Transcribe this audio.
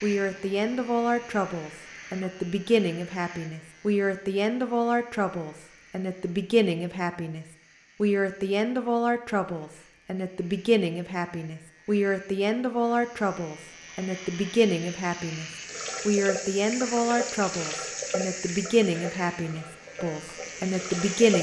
We are at the end of all our troubles and at the beginning of happiness. We are at the end of all our troubles and at the beginning of happiness. We are at the end of all our troubles and at the beginning of happiness. We are at the end of all our troubles and at the beginning of happiness. We are at the end of all our troubles and at the beginning of happiness. And at the beginning